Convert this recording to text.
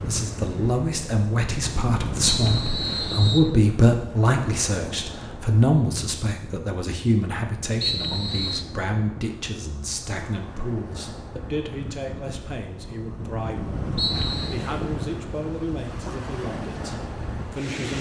This is the lowest and wettest part of the swamp and would be but lightly searched, for none would suspect that there was a human habitation among these brown ditches and stagnant pools. But did he take less pains, he would bribe more. He handles each bowl that he makes as if he liked it. Finishes